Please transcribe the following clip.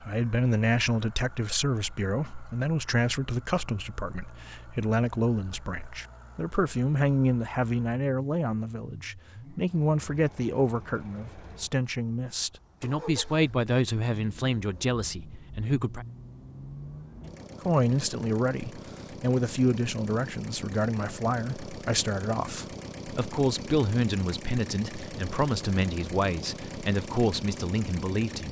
I had been in the National Detective Service Bureau, and then was transferred to the Customs Department, Atlantic Lowlands branch. Their perfume, hanging in the heavy night air, lay on the village, making one forget the over-curtain of stenching mist. Do not be swayed by those who have inflamed your jealousy, and who could Coin instantly ready, and with a few additional directions regarding my flyer, I started off. Of course, Bill Herndon was penitent and promised to mend his ways, and of course Mr. Lincoln believed him.